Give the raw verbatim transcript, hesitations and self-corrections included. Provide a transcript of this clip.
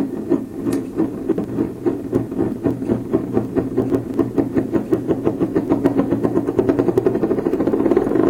(no speech)